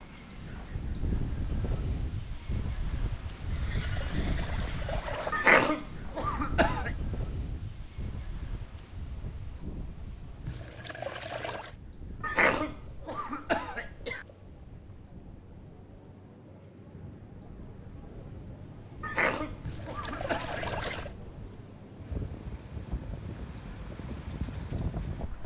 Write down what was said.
(no speech)